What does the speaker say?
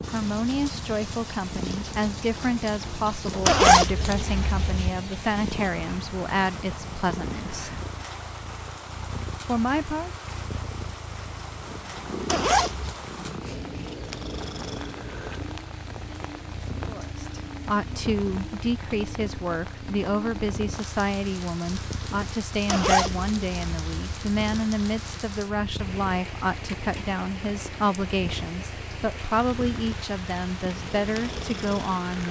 harmonious, joyful company, as different as possible from the depressing company of the sanitariums, will add its pleasantness. For my part, ought to decrease his work, the over-busy society woman ought to stay in bed one day in the week, the man in the midst of the rush of life ought to cut down his obligations, but probably each of them does better to go on